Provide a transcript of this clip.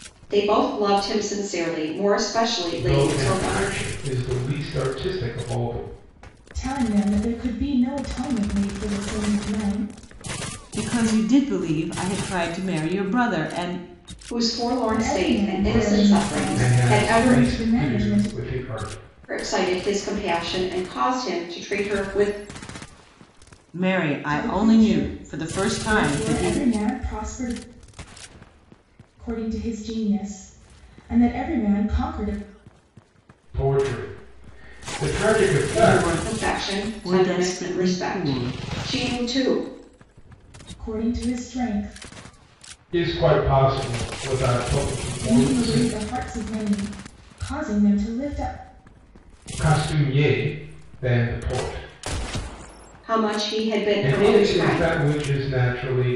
They both loved him sincerely, more especially Lady Matilda. Is the least artistic of all them. Telling them that there could be no atonement made for the sin of men. Because you did believe I had tried to marry your brother, and whose forlorn state and innocent sufferings had ever excited his compassion and caused him to treat her with. Mary, I only knew for the first time that every man prospered according to his genius, and that every man conquered it. Poetry. The tragic effect. Affection, tenderness, and respect. She knew too. According to his strength. Is quite possible without he the hearts of many, causing them to lift up. Costumier than the poet. How much he had been promoted. It is that which is naturally